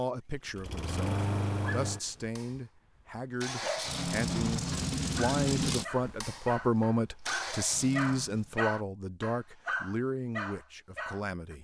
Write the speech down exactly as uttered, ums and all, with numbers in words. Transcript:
A picture of himself, dust-stained, haggard, panting, flying to the front at the proper moment to seize and throttle the dark, leering witch of calamity.